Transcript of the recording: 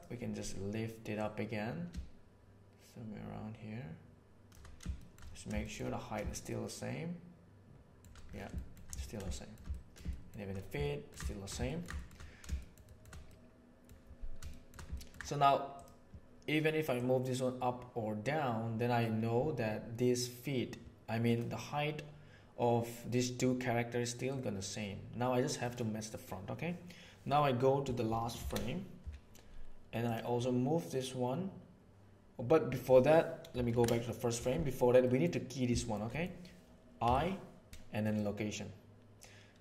We can just lift it up again, somewhere around here. Just make sure the height is still the same. Yeah, still the same. And even the fit, still the same. So now, even if I move this one up or down, then I know that this fit, I mean the height of these two characters is still gonna same. Now I just have to match the front, okay? Now I go to the last frame, and I also move this one. But before that, let me go back to the first frame. Before that, we need to key this one, okay? I, and then location.